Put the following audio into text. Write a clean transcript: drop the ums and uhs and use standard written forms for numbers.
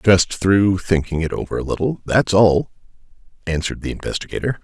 "Just through thinking it over a little, that's all," answered the investigator.